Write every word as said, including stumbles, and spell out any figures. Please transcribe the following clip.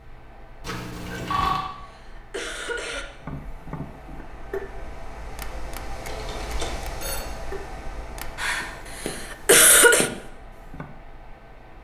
(no speech)